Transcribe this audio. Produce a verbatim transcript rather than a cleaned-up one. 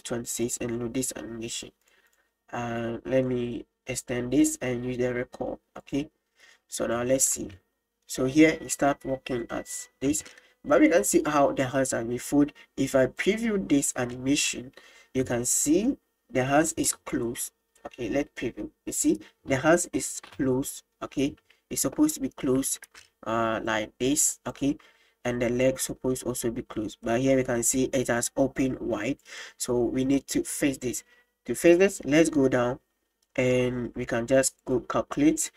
twenty-six and load this animation. Uh, let me extend this and use the record. Okay, so now let's see. So here you start working at this, but we can see how the hands are folded. If I preview this animation, you can see the hands is closed. Okay, let's preview. You see the hands is closed. Okay, it's supposed to be closed uh like this. Okay, and the leg supposed also be closed, but here we can see it has open wide. So we need to fix this. To fix this, let's go down and we can just go calculate